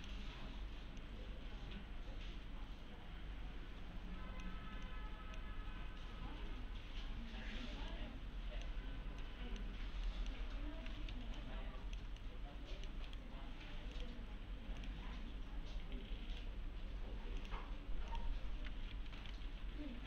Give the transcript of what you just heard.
(no speech)